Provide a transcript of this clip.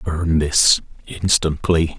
Burn this instantly.